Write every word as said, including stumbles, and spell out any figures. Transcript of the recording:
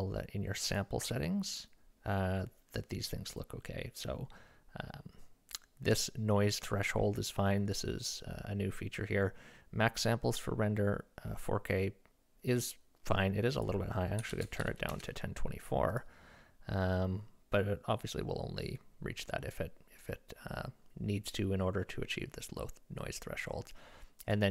in your sample settings uh, that these things look okay. So um, this noise threshold is fine. This is uh, a new feature here. Max samples for render uh, four K is fine. It is a little bit high. I'm actually going to turn it down to ten twenty-four, um, but it obviously will only reach that if it if it uh, needs to in order to achieve this low noise threshold. And then